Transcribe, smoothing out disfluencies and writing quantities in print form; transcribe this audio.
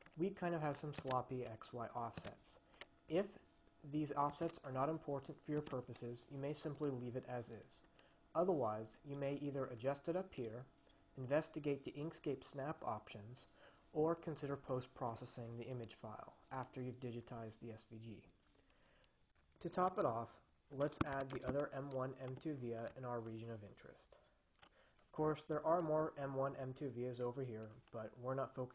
we kind of have some sloppy XY offsets. If these offsets are not important for your purposes, you may simply leave it as is. Otherwise, you may either adjust it up here, investigate the Inkscape snap options, or consider post-processing the image file after you've digitized the SVG. To top it off, let's add the other M1, M2 via in our region of interest. Of course, there are more M1, M2 vias over here, but we're not focused